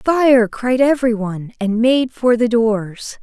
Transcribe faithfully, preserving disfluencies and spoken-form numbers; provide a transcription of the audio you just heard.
"Fire!" cried everyone, and made for the doors.